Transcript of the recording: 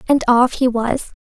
And off he was.